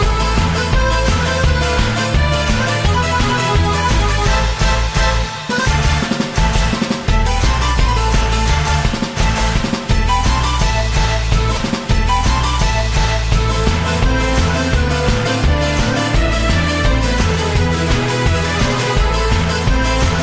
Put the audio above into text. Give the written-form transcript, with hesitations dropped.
(no speech)